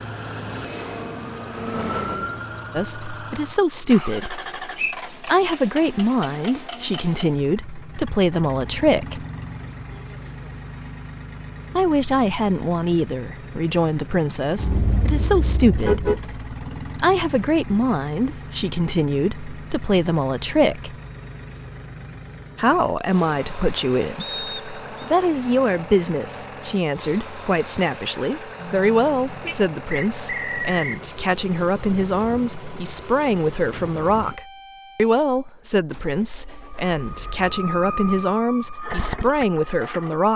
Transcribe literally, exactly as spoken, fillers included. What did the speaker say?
It is so stupid. I have a great mind, she continued, to play them all a trick. I wish I hadn't one either, rejoined the princess. It is so stupid. I have a great mind, she continued, to play them all a trick. How am I to put you in? That is your business, she answered, quite snappishly. Very well, said the prince, and, catching her up in his arms, he sprang with her from the rock. Very well, said the prince, and, catching her up in his arms, he sprang with her from the rock.